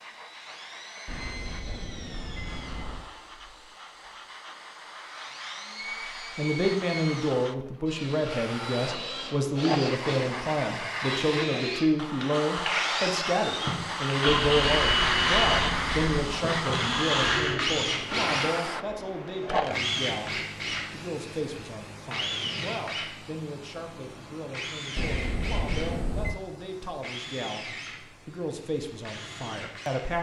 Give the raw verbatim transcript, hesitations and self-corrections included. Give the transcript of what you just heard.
And the big man in the door with the bushy redhead, he guessed, was the leader of the failing clan. The children of the two, he learned, had scattered, and they lived there alone. Wow! Then he looked sharply and grilled at him and sword. Come on, boy, that's old Dave Powell's gal. The girl's face was on fire. Wow! Then he looked sharply at the grill and turned his sword. Come on, Bill, that's old Dave Tolliver's gal. The girl's face was on fire. At a